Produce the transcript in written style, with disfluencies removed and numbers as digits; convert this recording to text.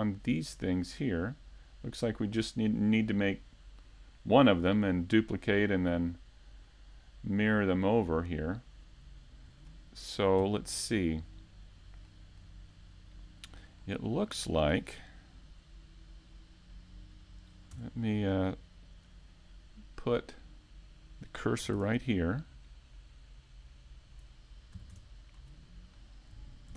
on these things here. Looks like we just need to make one of them and duplicate and then mirror them over here. So let's see. It looks like, let me put the cursor right here.